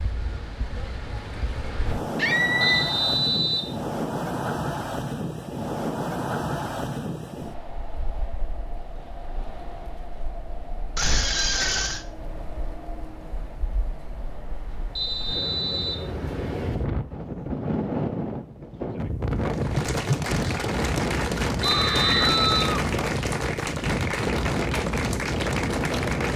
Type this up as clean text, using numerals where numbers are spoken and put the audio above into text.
(no speech)